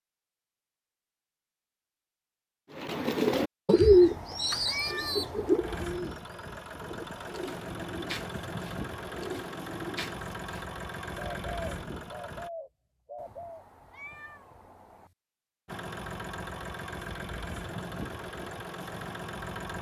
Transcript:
(no speech)